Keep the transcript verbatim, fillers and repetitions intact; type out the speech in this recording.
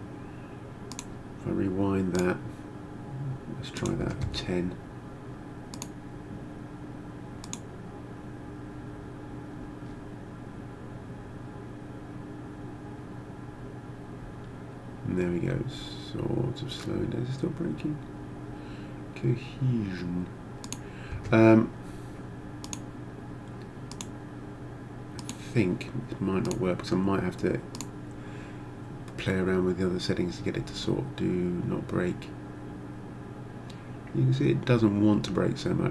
If I rewind that, let's try that at ten. And there we go, sort of slowing down. Is it still breaking? Cohesion. Um, I think it might not work because I might have to play around with the other settings to get it to sort of do not break. You can see it doesn't want to break so much.